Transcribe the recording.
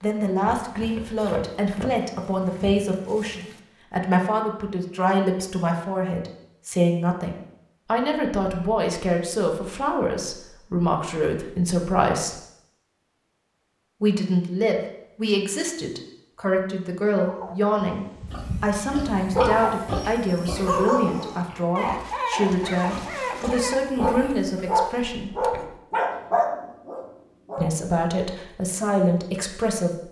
Then the last gleam flowed and fled upon the face of ocean, and my father put his dry lips to my forehead, saying nothing. "I never thought boys cared so for flowers," remarked Ruth in surprise. "We didn't live, we existed," corrected the girl, yawning. "I sometimes doubt if the idea was so brilliant, after all," she returned, with a certain grimness of expression about it, a silent, expressive